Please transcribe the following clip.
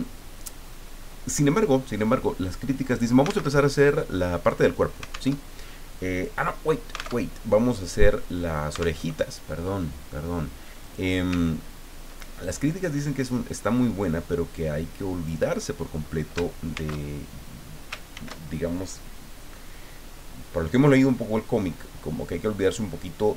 Sin embargo, las críticas dicen, vamos a empezar a hacer la parte del cuerpo, ¿sí? No, wait, vamos a hacer las orejitas, perdón. Las críticas dicen que está muy buena, pero que hay que olvidarse por completo de, digamos, por lo que hemos leído un poco el cómic, como que hay que olvidarse un poquito